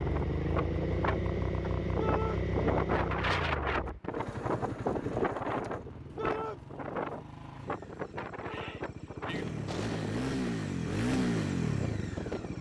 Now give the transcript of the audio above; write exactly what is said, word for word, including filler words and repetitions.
(no speech)